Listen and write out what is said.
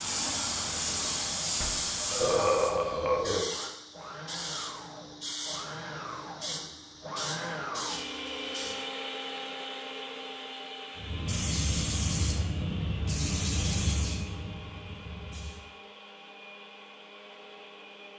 (no speech)